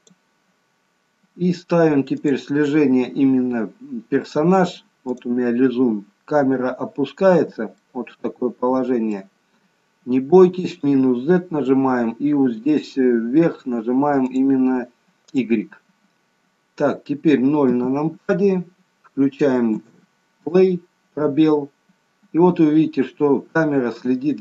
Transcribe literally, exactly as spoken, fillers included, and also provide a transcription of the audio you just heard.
И ставим теперь слежение именно персонаж. Вот у меня лизун. Камера опускается вот в такое положение. Не бойтесь, минус Z нажимаем. И вот здесь вверх нажимаем именно Y. Так, теперь ноль на нампаде. Включаем play, пробел. И вот вы видите, что камера следит